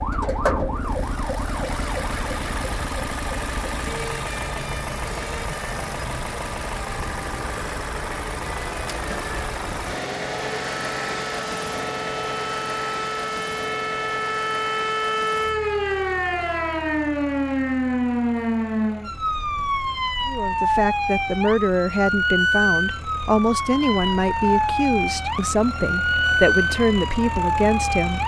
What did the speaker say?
The fact that the murderer hadn't been found, almost anyone might be accused of something that would turn the people against him.